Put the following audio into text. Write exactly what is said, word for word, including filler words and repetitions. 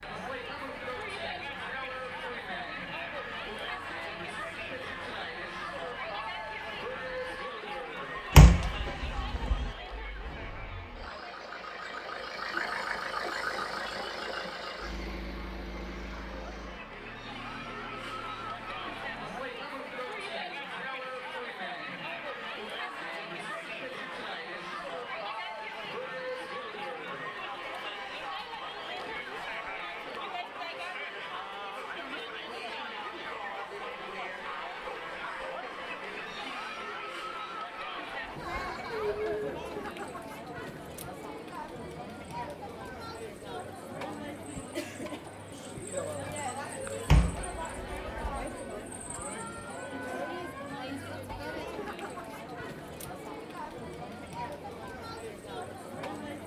(no speech)